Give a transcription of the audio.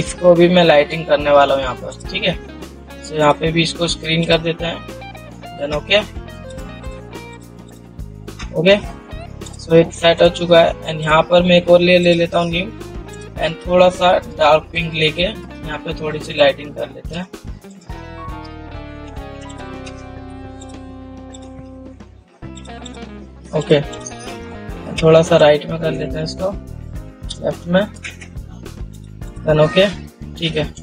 इसको भी मैं लाइटिंग करने वाला हूँ यहाँ पर, ठीक है। तो यहाँ पे भी इसको स्क्रीन कर देते हैं, देन ओके। सो एक सेट हो चुका है। एंड यहाँ पर मैं एक और ले लेता हूँ न्यू, एंड थोड़ा सा डार्क पिंक लेके यहाँ पे थोड़ी सी लाइटिंग कर लेते हैं। ओके, थोड़ा सा राइट में कर लेते हैं इसको, लेफ्ट में, देन ओके, ठीक है।